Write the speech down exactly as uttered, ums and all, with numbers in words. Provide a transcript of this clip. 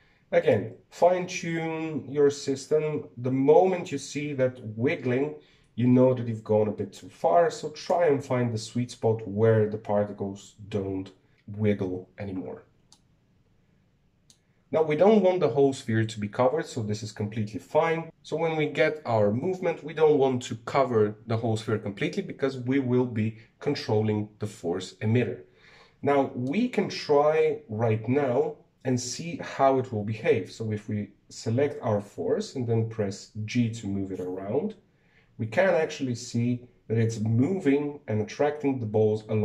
Again, fine-tune your system. The moment you see that wiggling, you know that you've gone a bit too far, so try and find the sweet spot where the particles don't wiggle anymore. Now, we don't want the whole sphere to be covered, so this is completely fine. So when we get our movement, we don't want to cover the whole sphere completely because we will be controlling the force emitter. Now, we can try right now and see how it will behave. So if we select our force and then press G to move it around, we can actually see that it's moving and attracting the balls along